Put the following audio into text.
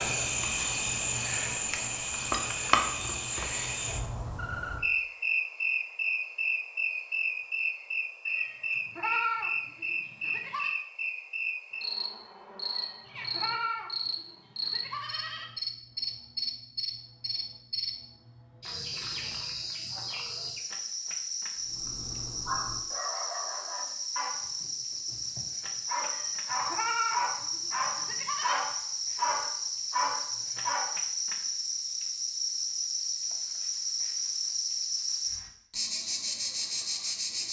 (no speech)